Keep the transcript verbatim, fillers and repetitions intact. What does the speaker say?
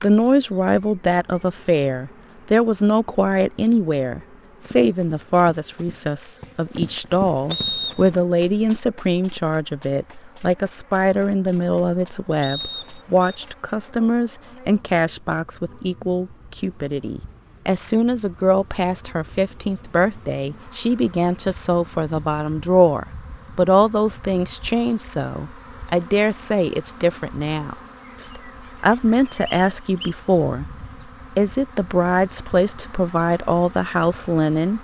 The noise rivaled that of a fair. There was no quiet anywhere, save in the farthest recess of each stall, where the lady in supreme charge of it, like a spider in the middle of its web, watched customers and cash box with equal cupidity. As soon as a girl passed her fifteenth birthday, she began to sew for the bottom drawer. But all those things changed so. I dare say it's different now. I've meant to ask you before, is it the bride's place to provide all the house linen